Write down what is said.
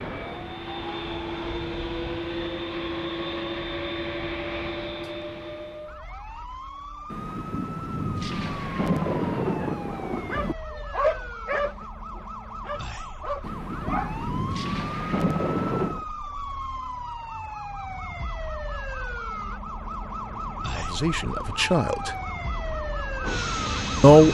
Of a child. No